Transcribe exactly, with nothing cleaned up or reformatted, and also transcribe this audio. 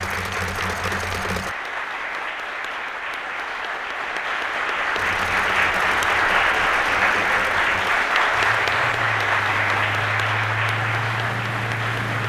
(no speech)